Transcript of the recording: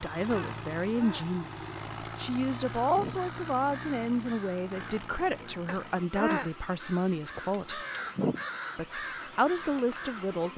Diva was very ingenious. She used up all sorts of odds and ends in a way that did credit to her undoubtedly parsimonious quality. But out of the list of riddles